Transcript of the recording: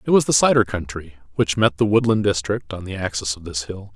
It was the cider country, which met the woodland district on the axis of this hill,